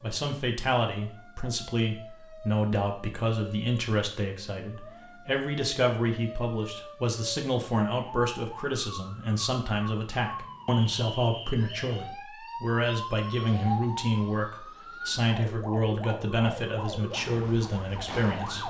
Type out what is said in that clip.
by some fatality, principally no doubt because of the interest they excited, every discovery he published was the signal for an outburst of criticism and sometimes of attack. Worn himself out prematurely, whereas by giving him routine work, the scientific world got the benefit of his matured wisdom and experience.